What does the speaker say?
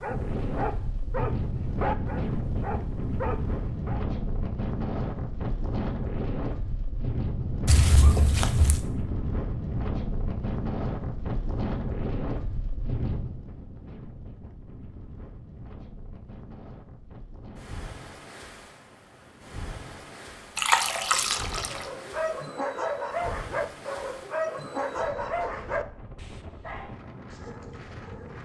(no speech)